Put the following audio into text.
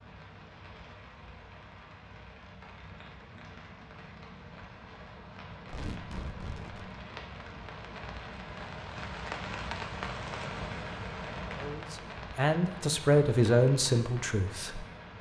And the spread of his own simple truth.